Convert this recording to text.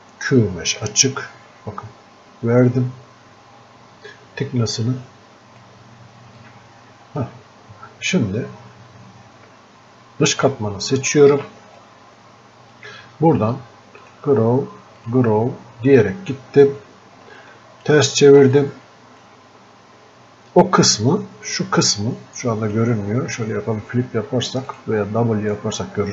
Q mesh açık. Bakın verdim. Thickness'ını. Şimdi dış katmanı seçiyorum. Buradan grow diyerek gittim. Ters çevirdim. O kısmı, şu kısmı şu anda görünmüyor. Şöyle yapalım, flip yaparsak veya W yaparsak görünür.